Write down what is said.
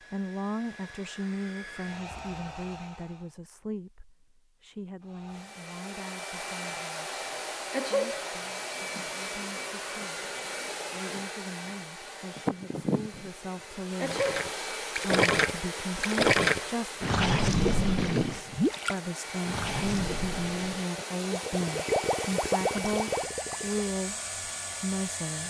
and long after she knew from his even breathing that he was asleep, she had lain wide-eyed beside him, waiting for the moment as she had schooled herself to live, only to be content with just the strength of his endurance, but the strength only of the man who had always been implacable, cruel, merciless,